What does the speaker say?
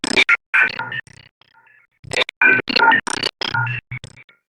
(no speech)